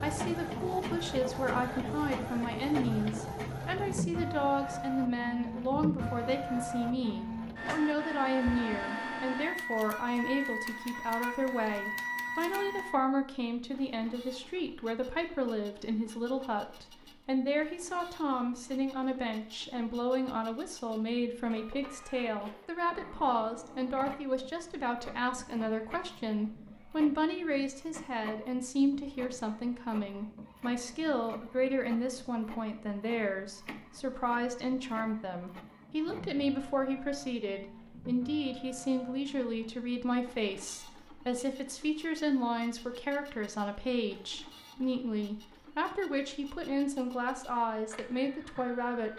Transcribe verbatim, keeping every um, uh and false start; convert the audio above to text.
I see the cool bushes where I can hide from my enemies, and I see the dogs and the men long before they can see me, or know that I am near, and therefore I am able to keep out of their way. Finally the farmer came to the end of the street where the piper lived in his little hut, and there he saw Tom sitting on a bench and blowing on a whistle made from a pig's tail. The rabbit paused, and Dorothy was just about to ask another question, when Bunny raised his head and seemed to hear something coming. My skill, greater in this one point than theirs, surprised and charmed them. He looked at me before he proceeded. Indeed, he seemed leisurely to read my face, as if its features and lines were characters on a page, neatly, after which he put in some glass eyes that made the toy rabbit